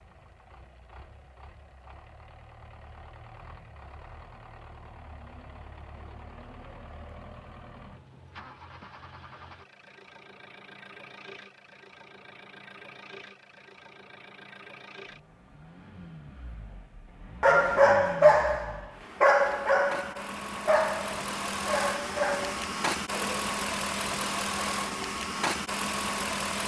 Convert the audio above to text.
(no speech)